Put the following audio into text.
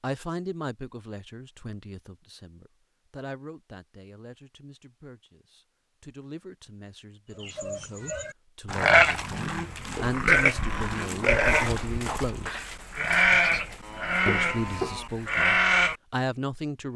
I find in my book of letters, 20th of December, that I wrote that day a letter to Mr. Burgess to deliver to Messrs. Biddulph & Co., to Lord Everton, and to Mr. Bernard ordering clothes, which food is disposed of. I have nothing to